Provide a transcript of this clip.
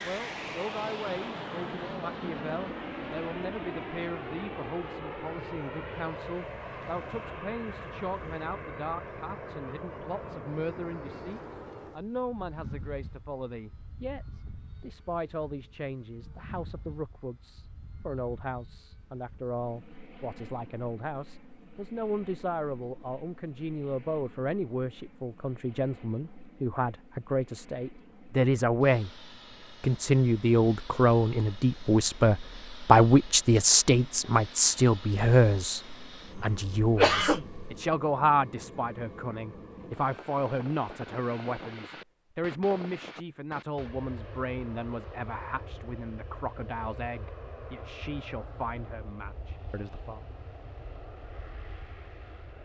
Well, go thy way, old Machiavel. There will never be the peer of thee for wholesome policy and good counsel. Thou took'st pains to chalk men out the dark paths and hidden plots of murder and deceit, and no man has the grace to follow thee. Yet, despite all these changes, the house of the Rookwoods, for an old house, and after all, what is like an old house, was no undesirable or uncongenial abode for any worshipful country gentleman who had a great estate. There is a way, continued the old crone in a deep whisper, by which the estates might still be hers, and yours. It shall go hard despite her cunning, if I foil her not at her own weapons. There is more mischief in that old woman's brain than was ever hatched within the crocodile's egg, yet she shall find her match. It is the father.